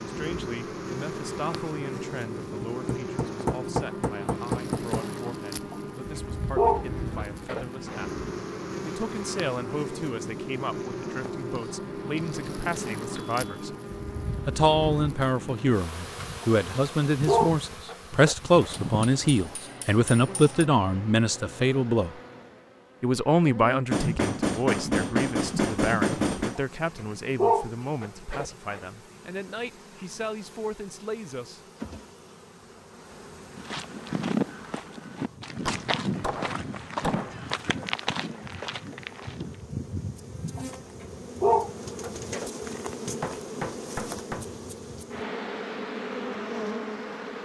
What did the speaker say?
Strangely, the Mephistophelian trend of the lower features was offset by a high, broad forehead, but this was partly hidden by a featherless hat. They took in sail and hove to as they came up with the drifting boats, laden to capacity with survivors. A tall and powerful hero, who had husbanded his forces, pressed close upon his heels, and with an uplifted arm menaced a fatal blow. It was only by undertaking to voice their grievance to the Baron that their captain was able for the moment to pacify them. And at night he sallies forth and slays us.